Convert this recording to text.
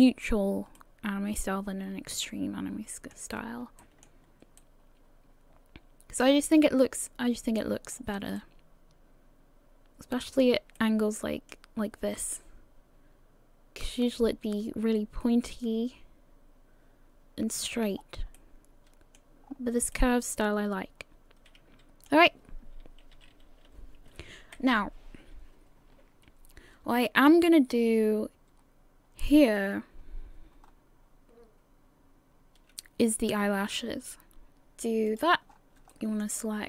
neutral anime style than an extreme anime style. Because I just think it looks better, especially at angles like this. Because usually it'd be really pointy and straight, but this curved style I like. Alright, now what I am gonna do here is the eyelashes. Do that. You want to select